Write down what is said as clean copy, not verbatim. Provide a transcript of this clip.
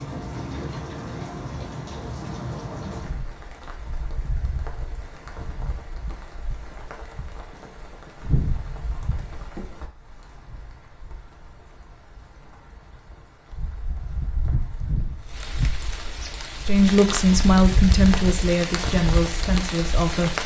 Jane looks and smiles contemptuously at his generous, senseless offer.